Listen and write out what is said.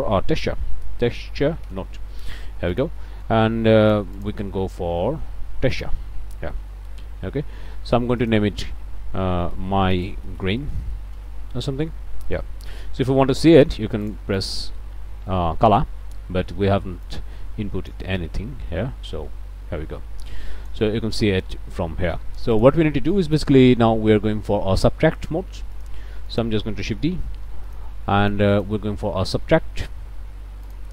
or texture node. Here we go, and we can go for texture. Yeah, okay, so I'm going to name it my green or something. Yeah, so if you want to see it, you can press color, but we haven't inputted anything here, so here we go. So you can see it from here. So what we need to do is basically now we are going for a subtract mode. So I'm just going to Shift D, and we're going for a subtract.